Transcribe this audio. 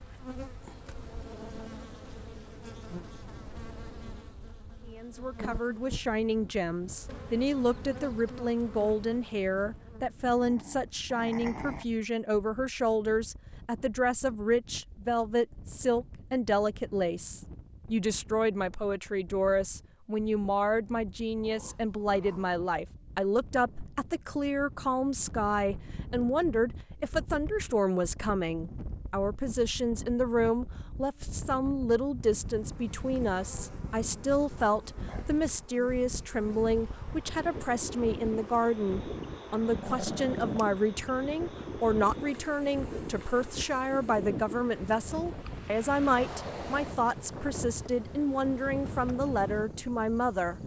Hands were covered with shining gems. Then he looked at the rippling golden hair that fell in such shining profusion over her shoulders, at the dress of rich velvet, silk, and delicate lace. "You destroyed my poetry, Doris, when you marred my genius and blighted my life." I looked up at the clear, calm sky and wondered if a thunderstorm was coming. Our positions in the room left some little distance between us. I still felt the mysterious trembling which had oppressed me in the garden. On the question of my returning or not returning to Perthshire by the government vessel, as I might, my thoughts persisted in wandering from the letter to my mother.